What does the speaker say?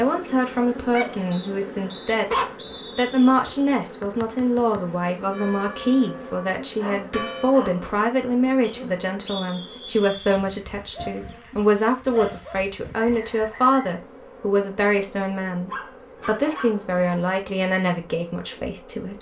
I once heard from a person who is since dead that the Marchioness was not in law the wife of the Marquis, for that she had before been privately married to the gentleman she was so much attached to, and was afterwards afraid to own it to her father, who was a very stern man. But this seems very unlikely, and I never gave much faith to it.